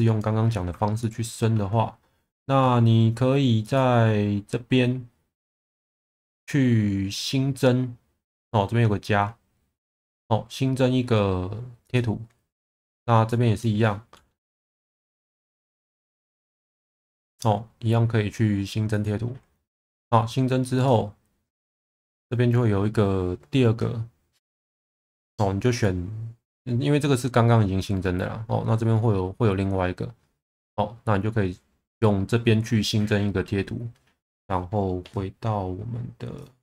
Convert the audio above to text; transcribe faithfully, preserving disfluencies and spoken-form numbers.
用刚刚讲的方式去升的话，那你可以在这边去新增哦，这边有个加哦，新增一个贴图。那这边也是一样哦，一样可以去新增贴图。好，新增之后，这边就会有一个第二个哦，你就选，因为这个是刚刚已经新增的啦哦，那这边会有会有另外一个哦，那你就可以用这边去新增一个贴图，然后回到我们的